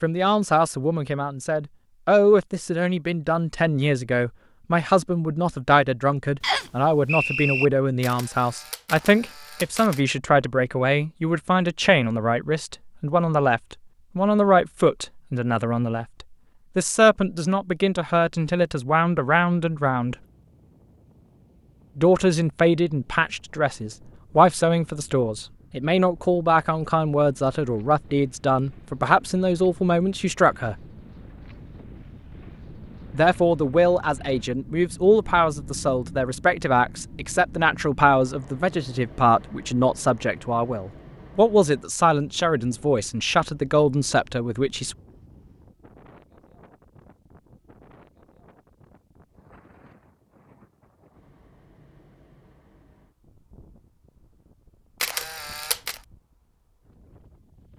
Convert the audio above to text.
From the almshouse, a woman came out and said, "Oh, if this had only been done 10 years ago, my husband would not have died a drunkard, and I would not have been a widow in the almshouse." I think, if some of you should try to break away, you would find a chain on the right wrist, and one on the left, one on the right foot, and another on the left. This serpent does not begin to hurt until it has wound around and round. Daughters in faded and patched dresses, wife sewing for the stores. It may not call back unkind words uttered or rough deeds done, for perhaps in those awful moments you struck her. Therefore, the will, as agent, moves all the powers of the soul to their respective acts, except the natural powers of the vegetative part, which are not subject to our will. What was it that silenced Sheridan's voice and shuttered the golden sceptre with which he